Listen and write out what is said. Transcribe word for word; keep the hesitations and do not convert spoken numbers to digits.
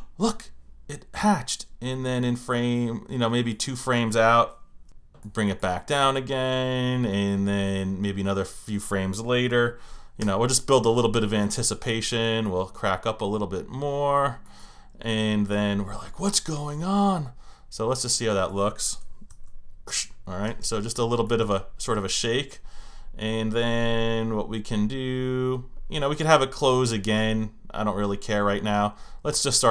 look, it hatched. And then in frame, you know, maybe two frames out, bring it back down again, and then maybe another few frames later, you know, we'll just build a little bit of anticipation. We'll crack up a little bit more, and then we're like, what's going on? So let's just see how that looks. All right, so just a little bit of a sort of a shake, and then what we can do, you know, we could have it close again. I don't really care right now. Let's just start